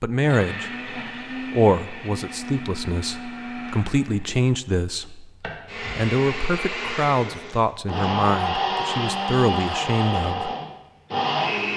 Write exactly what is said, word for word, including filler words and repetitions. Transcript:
But marriage, or was it sleeplessness, completely changed this, and there were perfect crowds of thoughts in her mind that she was thoroughly ashamed of.